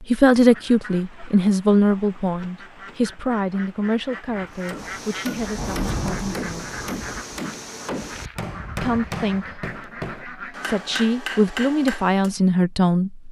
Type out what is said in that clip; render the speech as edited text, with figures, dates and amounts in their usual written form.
He felt it acutely in his vulnerable point, his pride in the commercial character which he had established for himself. "Can't think," said she, with gloomy defiance in her tone.